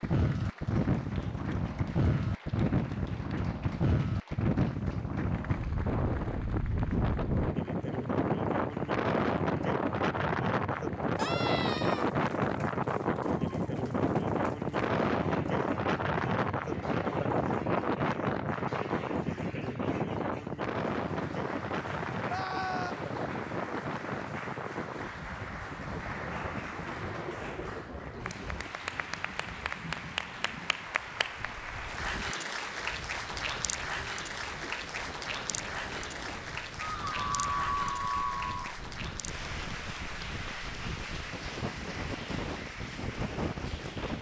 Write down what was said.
(no speech)